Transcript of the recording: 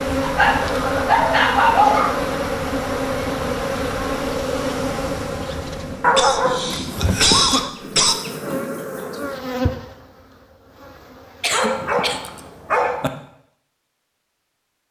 (no speech)